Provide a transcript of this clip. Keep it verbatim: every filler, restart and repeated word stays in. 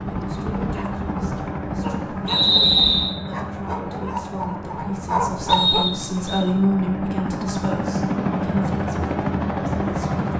Since early morning began to disperse.